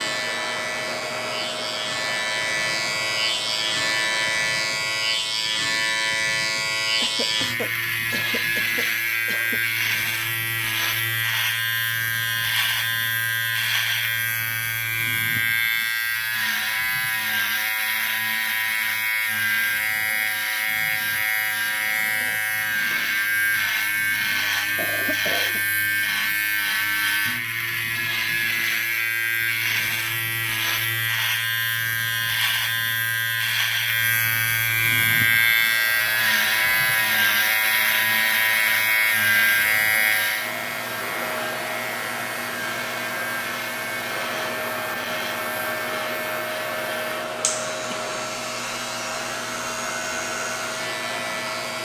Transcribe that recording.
(no speech)